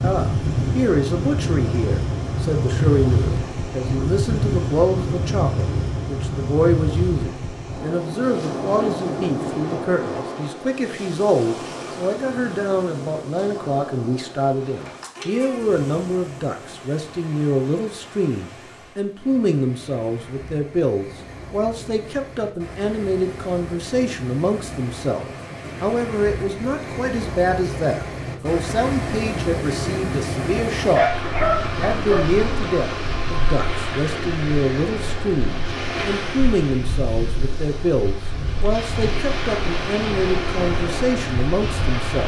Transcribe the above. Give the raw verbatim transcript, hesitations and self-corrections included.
Ah, here is a butchery here, said the Chourineur, as he listened to the blows of the chopper which the boy was using, and observed the qualities of beef through the curtains. She's quick if she's old, so I got her down at about nine o'clock and we started in. Here were a number of ducks resting near a little stream and pluming themselves with their bills, whilst they kept up an animated conversation amongst themselves. However, it was not quite as bad as that. Though Sally Page had received a severe shock, had been near to death, the ducks resting near a little stream and pluming themselves with their bills, whilst they kept up an animated conversation amongst themselves.